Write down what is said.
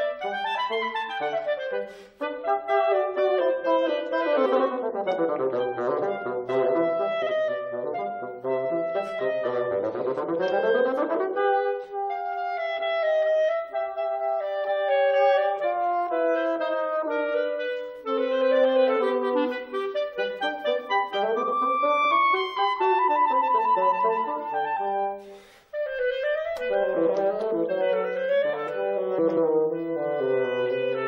(no speech)